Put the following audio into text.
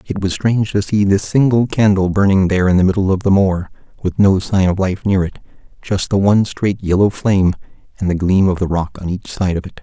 It was strange to see this single candle burning there in the middle of the moor, with no sign of life near it, just the one straight yellow flame and the gleam of the rock on each side of it.